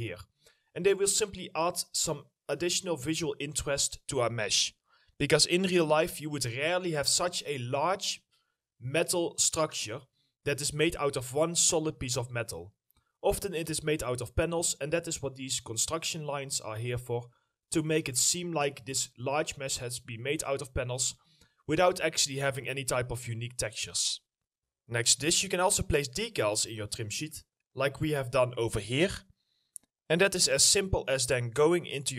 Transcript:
here. And they will simply add some additional visual interest to our mesh. Because in real life you would rarely have such a large metal structure that is made out of one solid piece of metal. Often it is made out of panels, and that is what these construction lines are here for, to make it seem like this large mesh has been made out of panels without actually having any type of unique textures. Next to this, you can also place decals in your trim sheet, like we have done over here. And that is as simple as then going into